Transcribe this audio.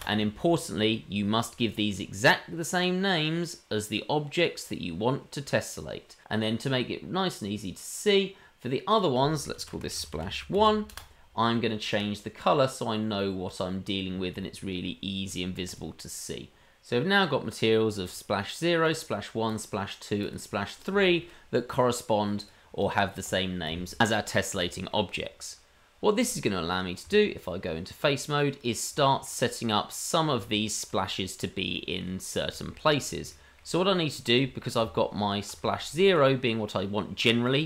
And importantly, you must give these exactly the same names as the objects that you want to tessellate. And then to make it nice and easy to see, for the other ones, let's call this splash 1, I'm going to change the colour so I know what I'm dealing with and it's really easy and visible to see. So I've now got materials of splash 0, splash 1, splash 2 and splash 3 that correspond or have the same names as our tessellating objects. What this is going to allow me to do, if I go into face mode, is start setting up some of these splashes to be in certain places. So what I need to do, because I've got my splash 0 being what I want generally